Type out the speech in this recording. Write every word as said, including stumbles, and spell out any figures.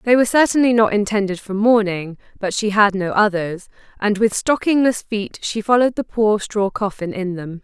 They were certainly not intended for mourning, but she had no others, and with stockingless feet she followed the poor straw coffin in them.